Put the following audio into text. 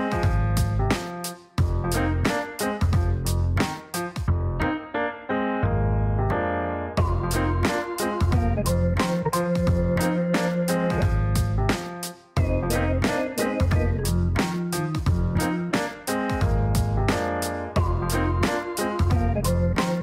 (no speech)